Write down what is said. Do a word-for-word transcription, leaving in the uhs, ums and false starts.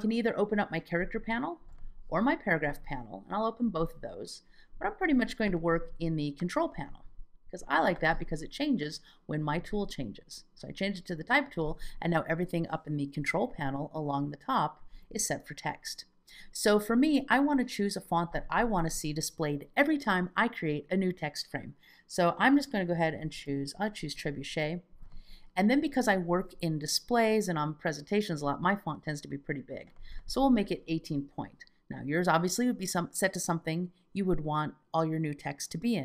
I can either open up my character panel or my paragraph panel, and I'll open both of those, but I'm pretty much going to work in the control panel because I like that because it changes when my tool changes. So I change it to the type tool, and now everything up in the control panel along the top is set for text. So for me, I want to choose a font that I want to see displayed every time I create a new text frame. So I'm just going to go ahead and choose, I'll choose Trebuchet. And then because I work in displays and on presentations a lot, my font tends to be pretty big. So we'll make it eighteen point. Now yours obviously would be some, set to something you would want all your new text to be in.